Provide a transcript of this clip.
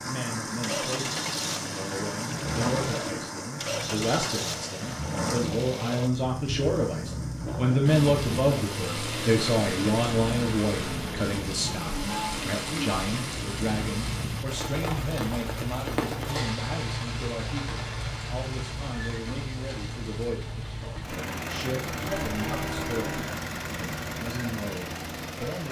the west of Iceland, the little islands off the shore of Iceland. When the men looked above the cliff, they saw a long line of water cutting the sky. Perhaps giants or dragons or strange men might come out of this between the house and kill our people. All this time they were making ready for the voyage. The ship and the